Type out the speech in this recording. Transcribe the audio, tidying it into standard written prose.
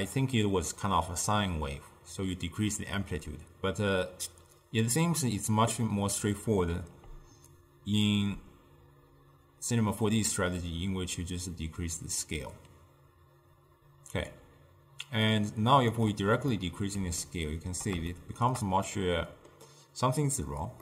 I think it was kind of a sine wave, so you decrease the amplitude. But it seems it's much more straightforward in Cinema 4D strategy, in which you just decrease the scale. Okay, and now if we directly decreasing the scale, you can see it becomes much something's wrong.